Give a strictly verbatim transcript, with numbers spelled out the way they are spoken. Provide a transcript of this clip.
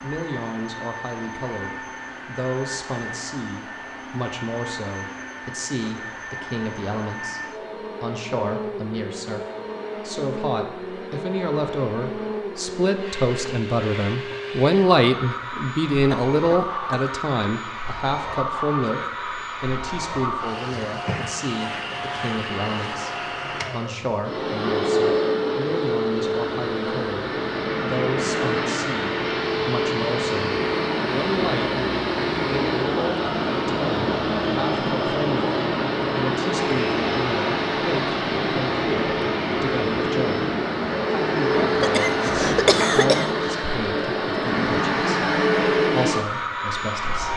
Mill yarns are highly colored, those spun at sea, much more so. At sea, the king of the elements. On shore, a mere surf. Serve hot. If any are left over, split, toast, and butter them. When light, beat in a little at a time, a half cup full milk, and a teaspoonful vanilla. At sea, the king of the elements. On shore, a mere surf. Mill yarns are highly colored, those spun at sea, much more so. When light, beat in a little at a time, a half cup full milk, and a teaspoonful of vanilla. Bake and cool, together with jelly. All is paved with good riches. Also, asbestos.